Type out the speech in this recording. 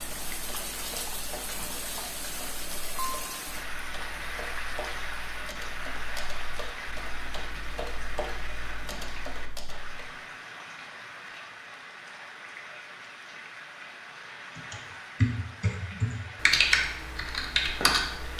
(no speech)